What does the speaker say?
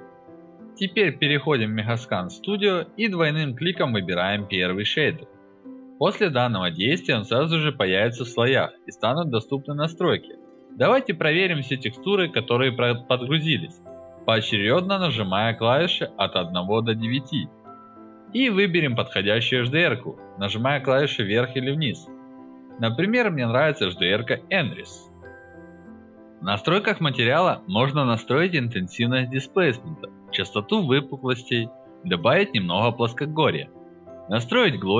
Теперь переходим в Megascan Studio и двойным кликом выбираем первый шейдер. После данного действия он сразу же появится в слоях и станут доступны настройки. Давайте проверим все текстуры, которые подгрузились, поочередно нажимая клавиши от 1 до 9. И выберем подходящую HDR-ку, нажимая клавиши вверх или вниз. Например, мне нравится HDR-ка Enris. В настройках материала можно настроить интенсивность дисплейсмента, частоту выпуклостей, добавить немного плоскогорья, настроить глой